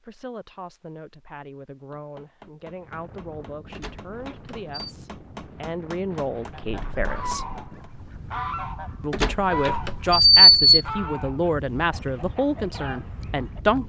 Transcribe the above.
Priscilla tossed the note to Patty with a groan, and getting out the roll book, she turned to the F's and re-enrolled Kate Ferris. To try with, Joss acts as if he were the lord and master of the whole concern, and Donkey